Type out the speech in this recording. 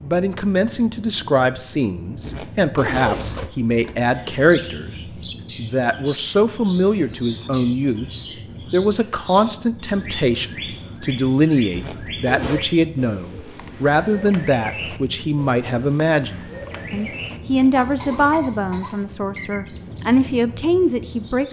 But in commencing to describe scenes, and perhaps he may add characters, that were so familiar to his own youth, there was a constant temptation to delineate that which he had known, rather than that which he might have imagined. He endeavors to buy the bone from the sorcerer, and if he obtains it, he breaks